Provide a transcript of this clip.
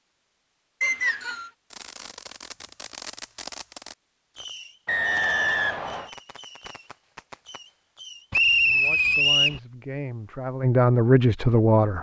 Watch the lines of game traveling down the ridges to the water.